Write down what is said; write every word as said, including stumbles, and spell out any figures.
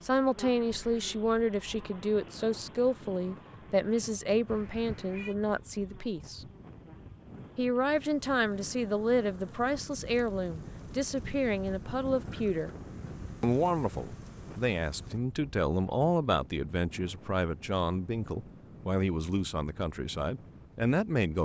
Simultaneously she wondered if she could do it so skillfully that Missus Abram Pantin would not see the piece. He arrived in time to see the lid of the priceless heirloom disappearing in a puddle of pewter. Wonderful! They asked him to tell them all about the adventures of Private John Binkle while he was loose on the countryside, and that made